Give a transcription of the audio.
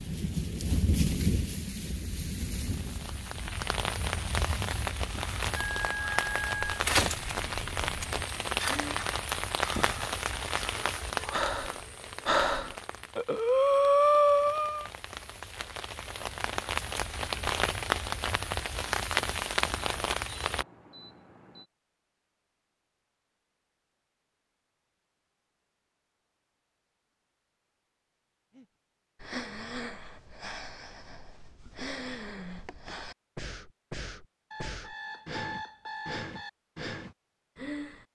(no speech)